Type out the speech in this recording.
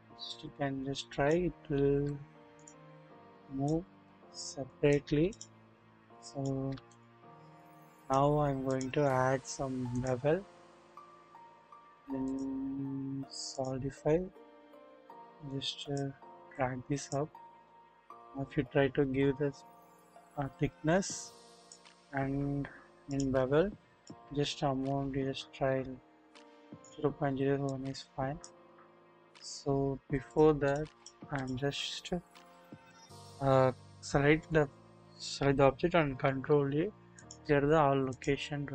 you can just try. It will move separately. So now I'm going to add some bevel, then solidify. Just drag this up. If you try to give this thickness and in bevel, just amount, just try 0.01 is fine. So before that, I'm just select the object and control it, clear the all location.